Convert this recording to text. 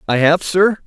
I have, sir.